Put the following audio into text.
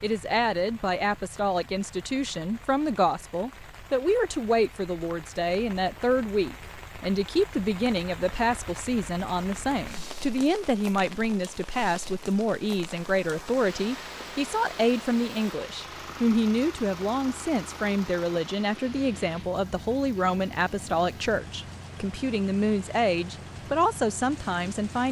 It is added by apostolic institution from the Gospel that we are to wait for the Lord's Day in that third week, and to keep the beginning of the Paschal season on the same. To the end that he might bring this to pass with the more ease and greater authority, he sought aid from the English, whom he knew to have long since framed their religion after the example of the Holy Roman Apostolic Church, computing the moon's age, but also sometimes and finding